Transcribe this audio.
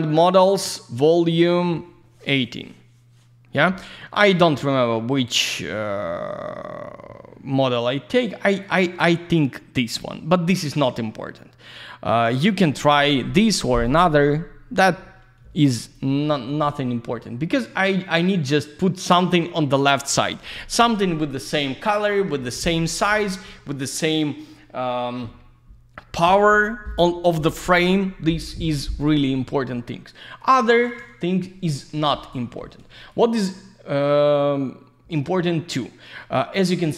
Models volume 18. Yeah, I don't remember which model I take. I think this one, but this is not important. You can try this or another. That is nothing important, because I need just put something on the left side, something with the same color, with the same size, with the same power of the frame. This is really important things. Other things is not important. What is important too? As you can